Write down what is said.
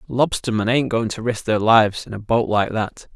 Lobstermen ain't going to risk their lives in a boat like that.